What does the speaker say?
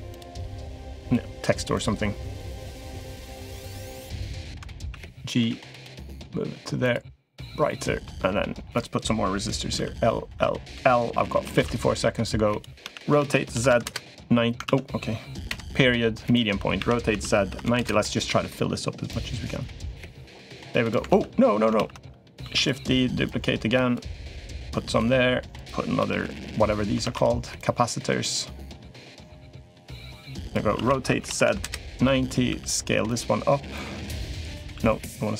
text or something. G, move it to there, right there, and then let's put some more resistors here. L, L, L. I've got 54 seconds to go. Rotate Z 9. Oh, okay. Period, medium point. Rotate Z 90. Let's just try to fill this up as much as we can. There we go. Oh, no, no, no. Shift D, duplicate again. Put some there. Put another, whatever these are called, capacitors. There we go. Rotate Z 90. Scale this one up. No, I want to